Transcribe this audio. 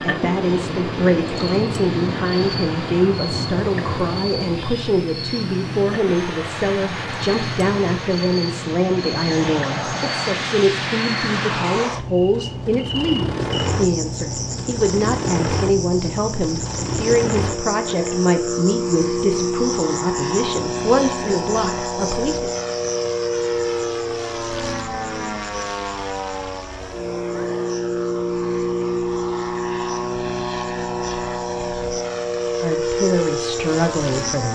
That is the great. Glancing behind him, gave a startled cry, and pushing the two before him into the cellar, jumped down after them and slammed the iron door. "It sets in its food through the tallest holes in its leaves," he answered. He would not ask anyone to help him, fearing his project might meet with disapproval and opposition. Once in a block, a policeman struggling for the